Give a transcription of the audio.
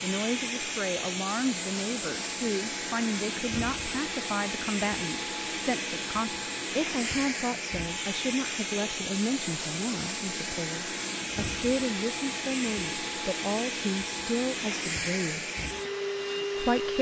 The noise of the fray alarmed the neighbors, who, finding they could not pacify the combatants, sent for the constable. "If I had thought so, I should not have left it unmentioned till now," answered Poler. "I stood and listened for a moment, but all seemed still as the grave."